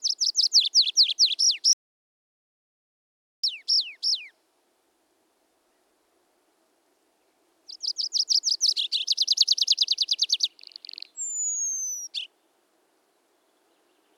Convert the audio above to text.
(no speech)